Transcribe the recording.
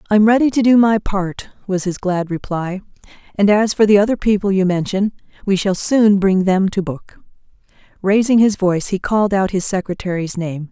"I'm ready to do my part," was his glad reply. "And as for the other people you mention, we shall soon bring them to book." Raising his voice, he called out his secretary's name.